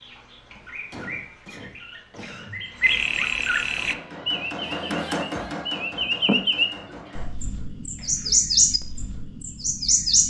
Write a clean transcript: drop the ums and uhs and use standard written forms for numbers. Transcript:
(no speech)